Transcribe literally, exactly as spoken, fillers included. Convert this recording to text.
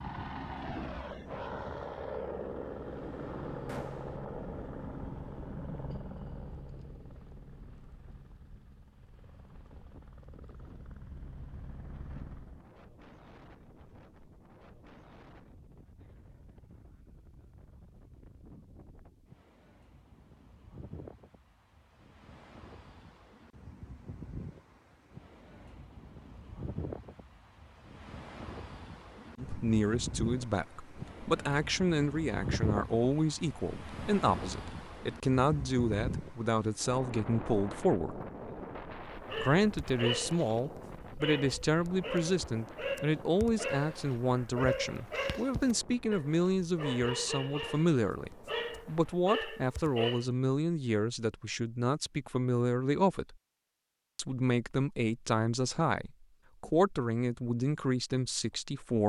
nearest to its back. But action and reaction are always equal and opposite. It cannot do that without itself getting pulled forward. Granted, it is small, but it is terribly persistent, and it always acts in one direction. We have been speaking of millions of years somewhat familiarly. But what, after all, is a million years that we should not speak familiarly of it? This would make them eight times as high. Quartering it would increase them sixty-four